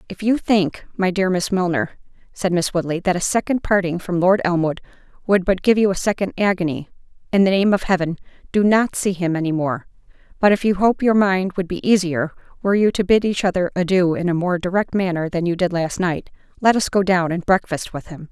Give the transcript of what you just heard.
"If you think, my dear Miss Milner," said Miss Woodley, "that a second parting from Lord Elmwood would but give you a second agony, in the name of heaven, do not see him any more. But if you hope your mind would be easier were you to bid each other adieu in a more direct manner than you did last night, let us go down and breakfast with him."